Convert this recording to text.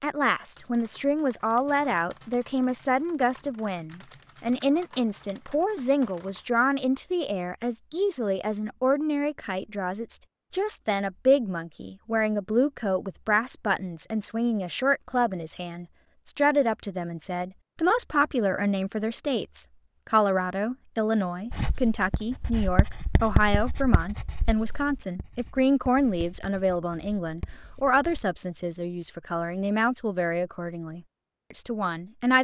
At last, when the string was all let out, there came a sudden gust of wind, and in an instant poor Zingle was drawn into the air as easily as an ordinary kite draws its tail. Just then a big monkey, wearing a blue coat with brass buttons and swinging a short club in his hand, strutted up to them and said: "The most popular are named for their states: Colorado, Illinois, Kentucky, New York, Ohio, Vermont, and Wisconsin. If green corn leaves, unavailable in England, or other substances are used for coloring, the amounts will vary accordingly. To 1, and either